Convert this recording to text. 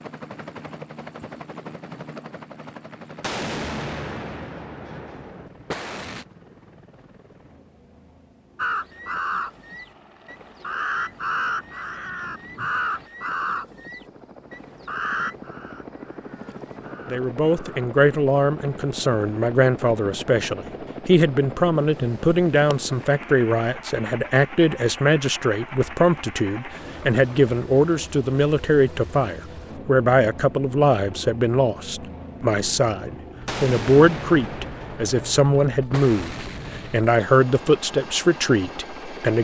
They were both in great alarm and concern, my grandfather especially. He had been prominent in putting down some factory riots and had acted as magistrate with promptitude and had given orders to the military to fire, whereby a couple of lives had been lost. My sighed, when a board creaked as if someone had moved, and I heard the footsteps retreat,